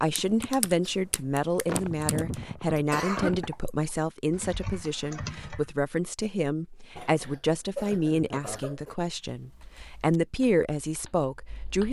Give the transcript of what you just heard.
I shouldn't have ventured to meddle in the matter had I not intended to put myself in such a position with reference to him as would justify me in asking the question. And the peer, as he spoke, drew